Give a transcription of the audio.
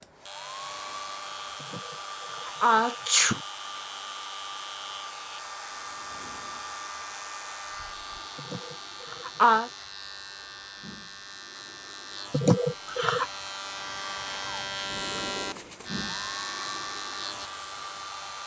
Achoo. Uh,